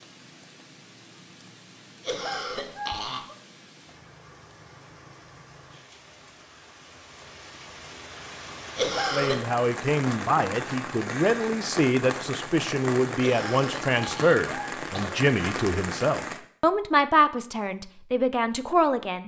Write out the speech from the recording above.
Explained how he came by it, he could readily see that suspicion would be at once transferred from Jimmy to himself. The moment my back was turned, they began to quarrel again.